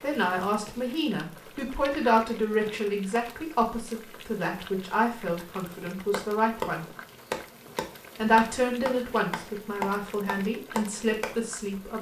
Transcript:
Then I asked Mahina, who pointed out a direction exactly opposite to that which I felt confident was the right one. And I turned in at once with my rifle handy and slept the sleep of